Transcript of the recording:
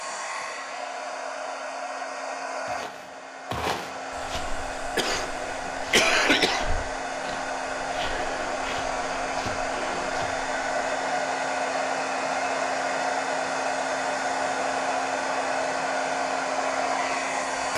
(no speech)